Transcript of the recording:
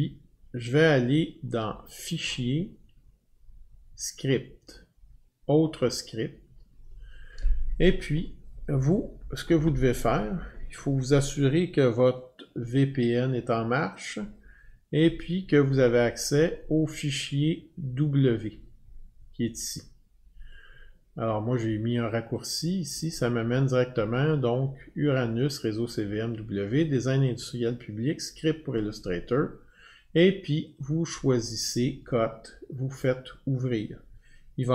Je vais aller dans Fichier, Script, Autre script. Et puis, ce que vous devez faire, il faut vous assurer que votre VPN est en marche et puis que vous avez accès au fichier W qui est ici. Alors moi j'ai mis un raccourci ici, ça m'amène directement donc Uranus, réseau CVMW, design industriel public, script pour Illustrator, et puis vous choisissez Cut, vous faites ouvrir.